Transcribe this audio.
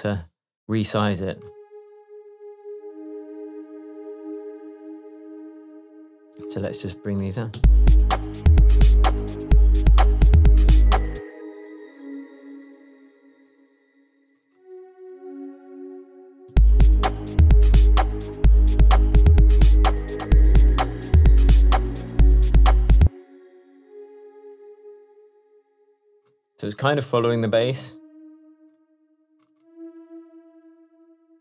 to resize it. So let's just bring these up. So it's kind of following the bass.